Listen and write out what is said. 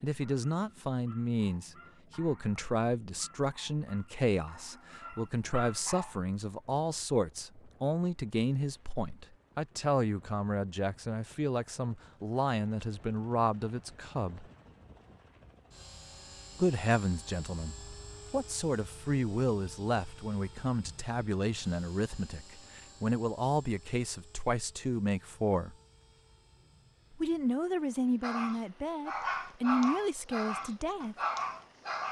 And if he does not find means, he will contrive destruction and chaos, will contrive sufferings of all sorts, only to gain his point. I tell you, Comrade Jackson, I feel like some lion that has been robbed of its cub. Good heavens, gentlemen. What sort of free will is left when we come to tabulation and arithmetic, when it will all be a case of twice 2 make 4? We didn't know there was anybody in that bed, and you nearly scared us to death.